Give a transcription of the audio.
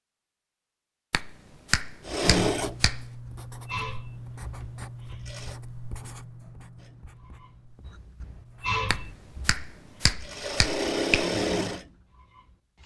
(no speech)